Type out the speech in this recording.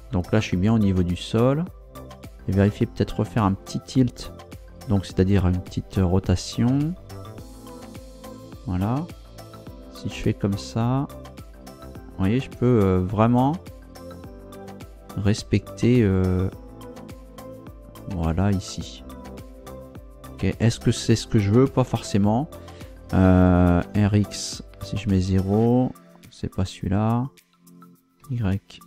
Donc là, je suis bien au niveau du sol. Et vérifier, peut-être refaire un petit tilt. Donc, c'est-à-dire une petite rotation. Voilà. Si je fais comme ça, vous voyez, je peux vraiment respecter... voilà, ici. Ok, est-ce que c'est ce que je veux? Pas forcément. RX, si je mets 0, c'est pas celui-là. Y,